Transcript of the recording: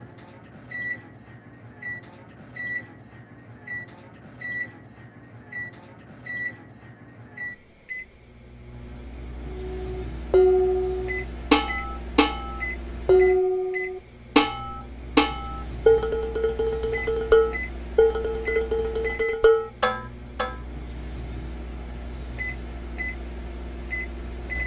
(no speech)